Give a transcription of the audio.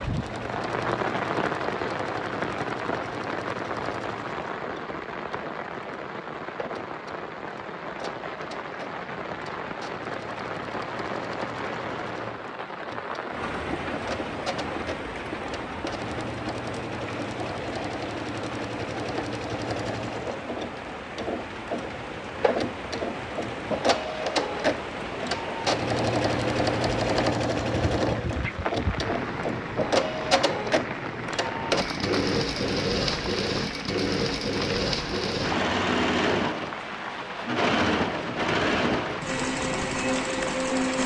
(no speech)